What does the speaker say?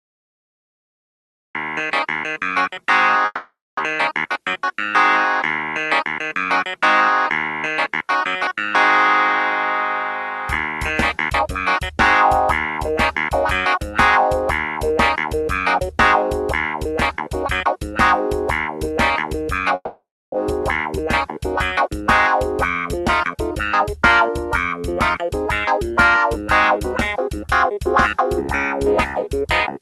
(no speech)